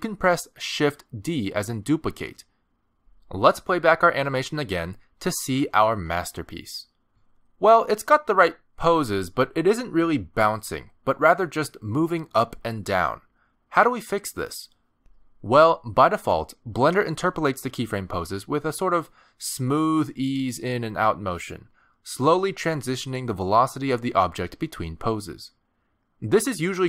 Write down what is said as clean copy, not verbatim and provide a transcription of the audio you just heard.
you can press Shift-D as in duplicate. Let's play back our animation again to see our masterpiece. Well, it's got the right poses, but it isn't really bouncing, but rather just moving up and down. How do we fix this? Well, by default, Blender interpolates the keyframe poses with a sort of smooth ease in and out motion, slowly transitioning the velocity of the object between poses. This is usually